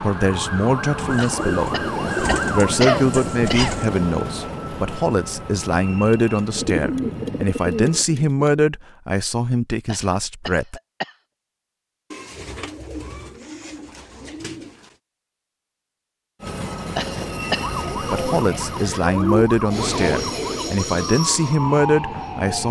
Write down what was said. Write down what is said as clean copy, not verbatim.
For there is more dreadfulness below. Where Sir Gilbert may be, heaven knows. But Hollis is lying murdered on the stair, and if I didn't see him murdered, I saw him take his last breath. But Hollis is lying murdered on the stair, and if I didn't see him murdered, I saw